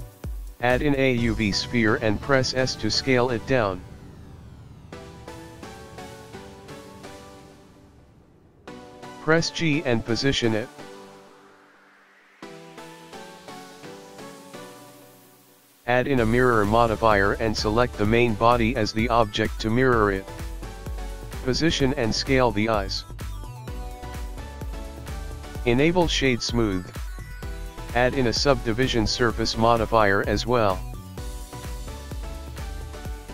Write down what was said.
Add in a UV sphere and press S to scale it down. Press G and position it. Add in a mirror modifier and select the main body as the object to mirror it. Position and scale the eyes. Enable Shade Smooth. Add in a subdivision surface modifier as well.